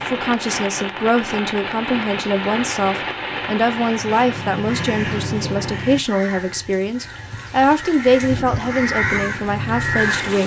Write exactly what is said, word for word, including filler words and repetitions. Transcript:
full consciousness of growth into a comprehension of one's self and of one's life that most young persons must occasionally have experienced, I often vaguely felt heavens opening for my half-fledged wings.